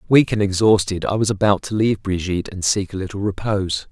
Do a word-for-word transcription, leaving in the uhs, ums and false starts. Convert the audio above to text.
Weak and exhausted, I was about to leave Brigitte and seek a little repose.